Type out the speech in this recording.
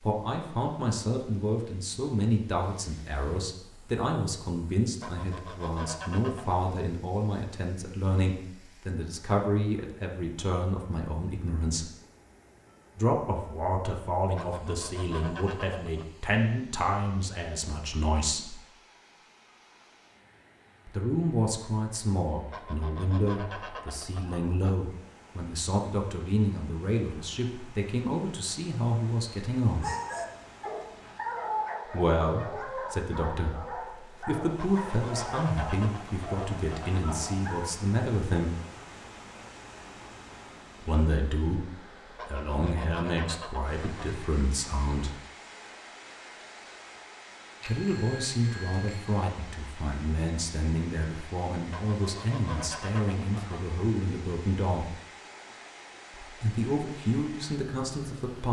For I found myself involved in so many doubts and errors that I was convinced I had advanced no farther in all my attempts at learning than the discovery at every turn of my own ignorance. Drop of water falling off the ceiling would have made 10 times as much noise. The room was quite small, no window, the ceiling low. When we saw the doctor leaning on the rail of his ship, they came over to see how he was getting on. "Well," said the doctor, "if the poor fellow's unhappy, we've got to get in and see what's the matter with him." When they do, their long hair makes quite a different sound. The little boy seemed rather frightened to find a man standing there before him, and all those animals staring in through the hole in the broken door. And the over-curious and the customs of the past